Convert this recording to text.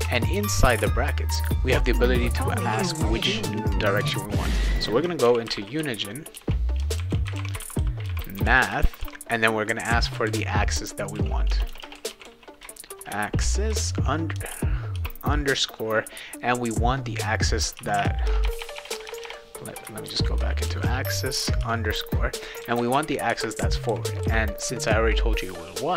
And inside the brackets, we have the ability to ask which direction we want. So we're going to go into Unigine, Math, and then we're going to ask for the axis that we want. Axis underscore, and we want the axis that, let me just go back into axis underscore, and we want the axis that's forward. And since I already told you it was